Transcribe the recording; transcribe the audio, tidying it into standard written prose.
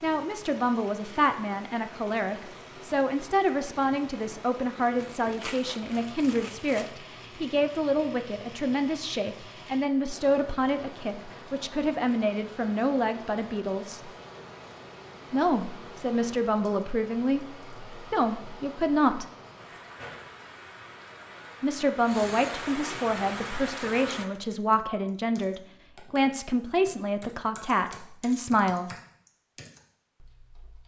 Now, Mr. Bumble was a fat man and a choleric, so instead of responding to this open-hearted salutation in a kindred spirit, he gave the little wicket a tremendous shake and then bestowed upon it a kick which could have emanated from no leg but a beetle's. "No," said Mr. Bumble approvingly. "No, you could not." Mr. Bumble wiped from his forehead the perspiration which his walk had engendered, glanced complacently at the cocked hat, and smiled.